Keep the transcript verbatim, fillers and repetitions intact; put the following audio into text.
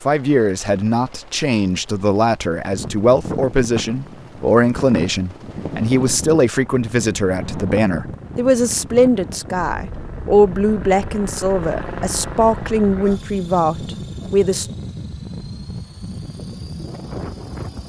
Five years had not changed the latter as to wealth or position or inclination, and he was still a frequent visitor at the Banner. There was a splendid sky, all blue, black and silver, a sparkling wintry vault, where the